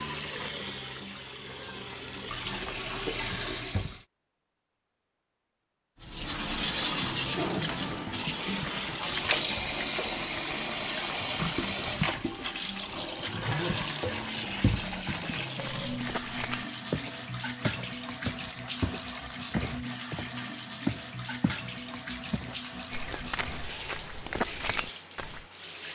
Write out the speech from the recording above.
(no speech)